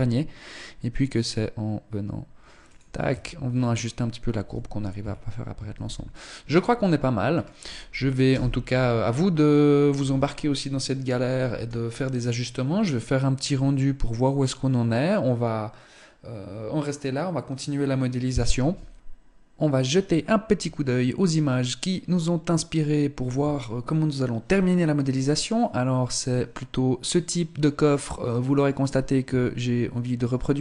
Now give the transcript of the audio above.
panier, et puis que c'est en venant ajuster un petit peu la courbe qu'on arrive à faire apparaître l'ensemble. Je crois qu'on est pas mal. Je vais, en tout cas, à vous de vous embarquer aussi dans cette galère et de faire des ajustements. Je vais faire un petit rendu pour voir où est-ce qu'on en est. On va en rester là, on va continuer la modélisation. On va jeter un petit coup d'œil aux images qui nous ont inspiré pour voir comment nous allons terminer la modélisation. Alors c'est plutôt ce type de coffre, vous l'aurez constaté que j'ai envie de reproduire.